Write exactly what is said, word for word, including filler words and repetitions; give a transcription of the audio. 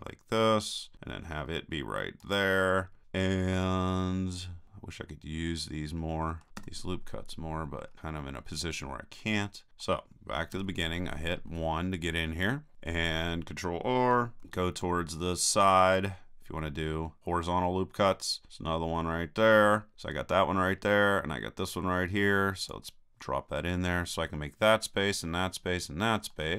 like this, and then have it be right there. And I wish I could use these more, these loop cuts more, but kind of in a position where I can't. So back to the beginning, I hit one to get in here, and Control R, go towards the side. If you want to do horizontal loop cuts, there's another one right there. So I got that one right there, and I got this one right here. So let's drop that in there so I can make that space and that space and that space.